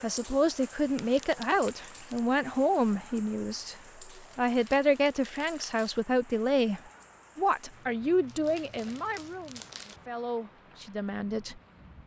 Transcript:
I suppose they couldn't make it out, and went home, he mused. I had better get to Frank's house without delay. "What are you doing in my room, young fellow?" she demanded.